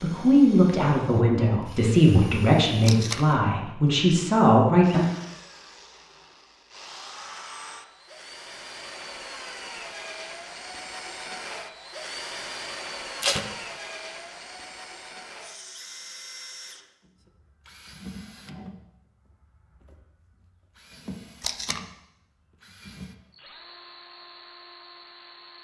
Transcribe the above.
The queen looked out of the window to see what direction they would fly when she saw right up.